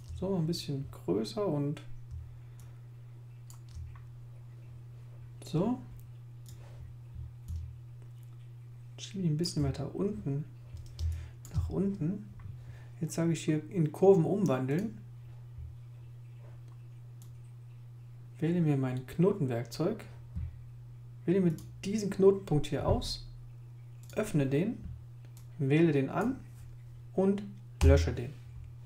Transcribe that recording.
So, ein bisschen größer und so. Schiebe ich ein bisschen weiter unten, nach unten. Jetzt sage ich hier in Kurven umwandeln. Wähle mir mein Knotenwerkzeug. Wähle mir diesen Knotenpunkt hier aus. Öffne den. Wähle den an und lösche den.